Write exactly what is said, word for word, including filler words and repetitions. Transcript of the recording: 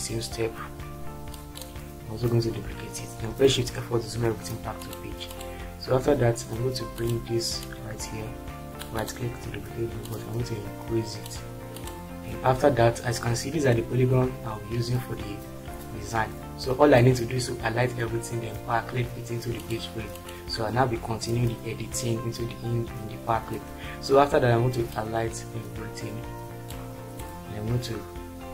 same step. I'm also going to duplicate it. Then press Shift F four to zoom everything back to the page. So after that, I'm going to bring this right here, right click to duplicate it, but I'm going to increase it. And after that, as you can see, these are the polygons I'll be using for the design. So all I need to do is to highlight everything and power clip it into the page frame. So I'll now be continuing the editing into the in, in the power clip. So after that, I'm going to highlight everything and I'm going to